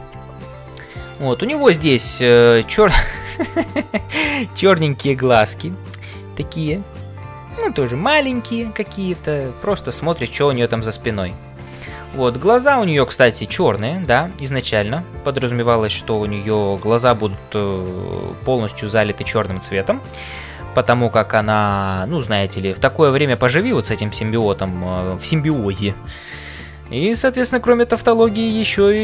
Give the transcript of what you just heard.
Вот, у него здесь черненькие глазки такие. Ну, тоже маленькие какие-то. Просто смотришь, что у нее там за спиной. Вот, глаза у нее, кстати, черные, да, изначально. Подразумевалось, что у нее глаза будут полностью залиты черным цветом. Потому как она, ну, знаете ли, в такое время поживи вот с этим симбиотом, в симбиозе. И, соответственно, кроме тавтологии, еще и